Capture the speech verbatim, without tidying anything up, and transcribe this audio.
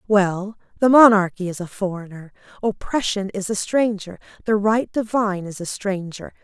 Well, the monarchy is a foreigner, oppression is a stranger, the right divine is a stranger,